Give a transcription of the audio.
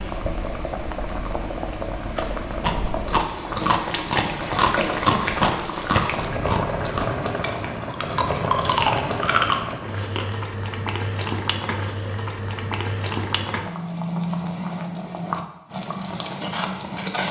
(no speech)